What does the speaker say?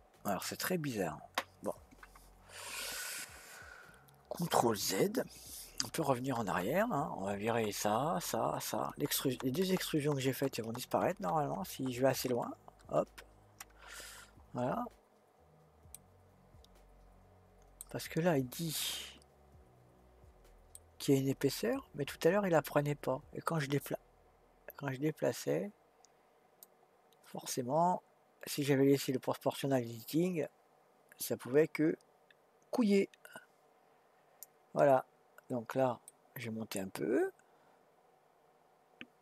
Alors c'est très bizarre. Bon. CTRL Z. On peut revenir en arrière. Hein. On va virer ça, ça, ça. Les deux extrusions que j'ai faites elles vont disparaître normalement si je vais assez loin. Hop. Voilà. Parce que là il dit qu'il y a une épaisseur, mais tout à l'heure il la prenait pas. Et quand je déplaçais, forcément, si j'avais laissé le proportional editing, ça pouvait que couiller. Voilà. Donc là, j'ai monté un peu.